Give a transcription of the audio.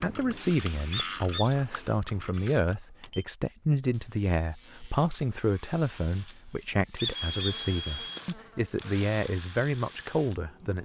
At the receiving end, a wire starting from the Earth extended into the air, passing through a telephone which acted as a receiver. Is that the air is very much colder than